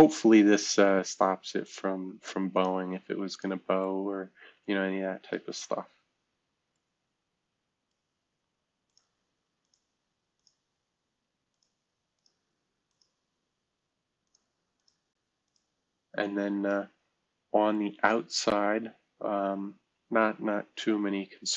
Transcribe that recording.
hopefully this stops it from bowing if it was going to bow, or any of that type of stuff. And then on the outside, not too many concerns.